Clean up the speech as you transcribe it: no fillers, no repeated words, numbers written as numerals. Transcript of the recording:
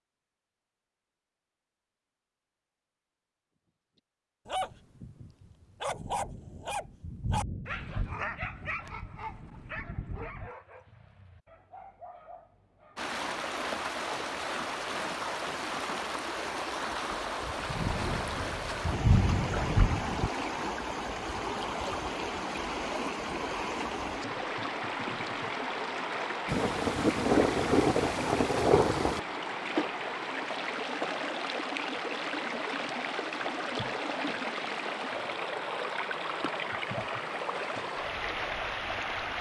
(no speech)